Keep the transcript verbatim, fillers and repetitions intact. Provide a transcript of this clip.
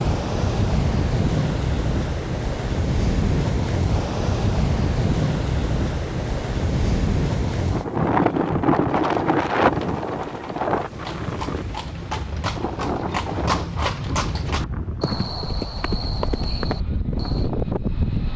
(no speech)